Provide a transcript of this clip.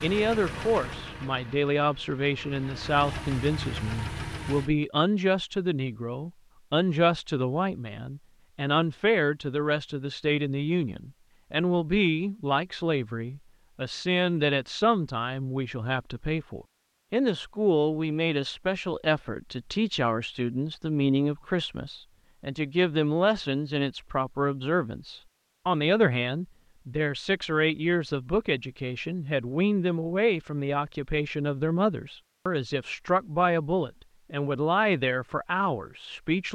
any other course my daily observation in the South convinces me will be unjust to the Negro, unjust to the white man, and unfair to the rest of the state in the Union, and will be, like slavery, a sin that at some time we shall have to pay for. In the school, we made a special effort to teach our students the meaning of Christmas and to give them lessons in its proper observance. On the other hand, their 6 or 8 years of book education had weaned them away from the occupation of their mothers, as if struck by a bullet, and would lie there for hours, speechless